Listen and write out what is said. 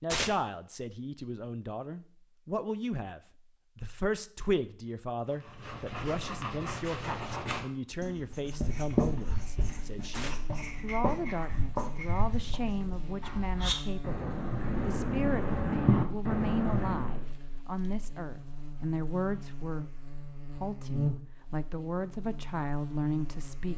"Now, child," said he to his own daughter, "what will you have?" "The first twig, dear father, that brushes against your hat when you turn your face to come homewards," said she. Through all the darkness, through all the shame of which men are capable, the spirit of man will remain alive on this earth. And their words were halting, like the words of a child learning to speak